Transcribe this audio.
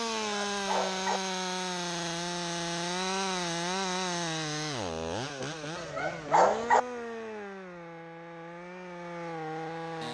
(no speech)